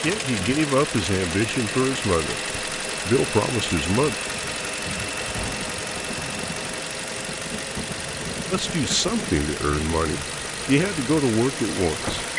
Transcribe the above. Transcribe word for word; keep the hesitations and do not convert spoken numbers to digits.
Yet he gave up his ambition for his mother. Bill promised his mother, "Let's do something to earn money." He had to go to work at once.